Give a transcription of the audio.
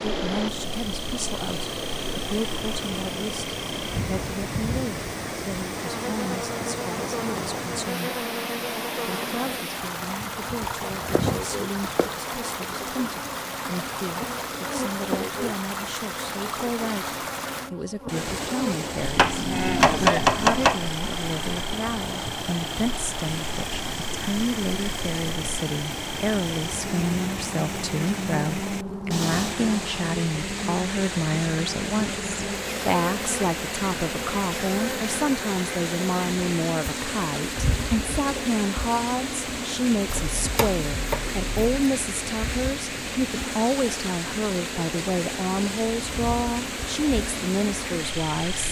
He managed to get his pistol out, but Will caught him by the wrist and held the weapon low, so he was paralyzed as far as he was concerned. The crowd was building at the door toward which the saloon with his pistol was pointed, and he feared that somebody out here might be shot, so he called out. It was a group of clowning fairies who had crowded in at the level of the alley. On the fence stem of which a tiny lady fairy was sitting, airily swinging herself to and fro, and laughing and chatting with all her admirers at once. They act like the top of a coffin, or sometimes they remind me more of a kite. And Southhand hides, she makes them square. At old Mrs. Tucker's, you can always tell her by the way the armholes draw. She makes the minister's wives